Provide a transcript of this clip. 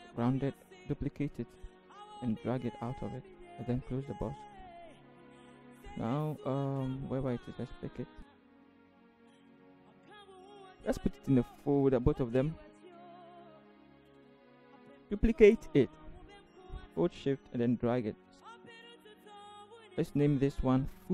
ground it, duplicate it, and drag it out of it, and then close the box. Now wherever it is, let's pick it. Let's put it in the folder, both of them. Duplicate it, hold shift and then drag it. Let's name this one